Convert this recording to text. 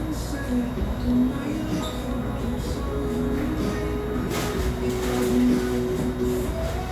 (no speech)